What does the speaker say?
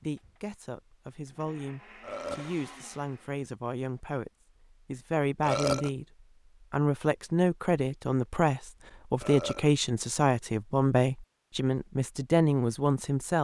The get-up of his volume, to use the slang phrase of our young poets, is very bad indeed, and reflects no credit on the press of the Education Society of Bombay. Mr. Denning was once himself